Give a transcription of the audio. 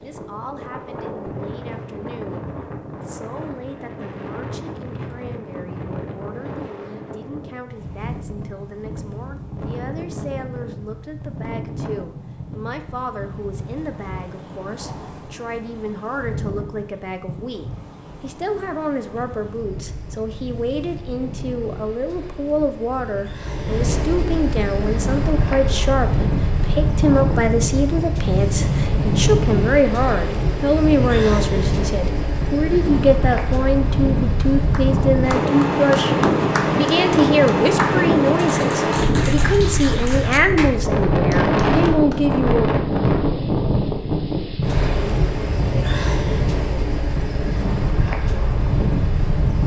This all happened in the late afternoon, so late that the merchant in Cranberry who had ordered the wheat didn't count his bets until the next morning. The other sailors looked at the bag too, and my father, who was in the bag, of course, tried even harder to look like a bag of wheat. He still had on his rubber boots, so he waded into a little pool of water and was stooping down when something quite sharp picked him up by the seat of the pants and shook him very hard. "Tell me, Rhinoceros," he said, "where did you get that fine tube of toothpaste and that toothbrush?" He began to hear whispery noises, but he couldn't see any animals anywhere, and they won't give you a